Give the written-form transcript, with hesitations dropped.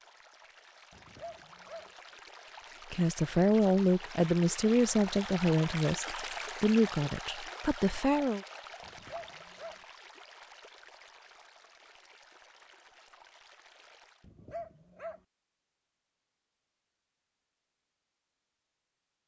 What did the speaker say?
Cast a farewell look at the mysterious object of her interest, the new cottage. But the pharaoh...